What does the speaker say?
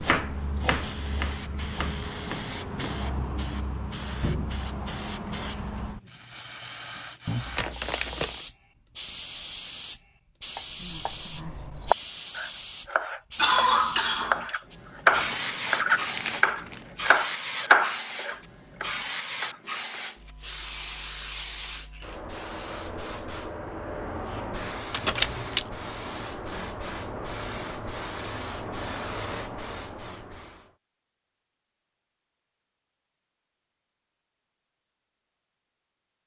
(no speech)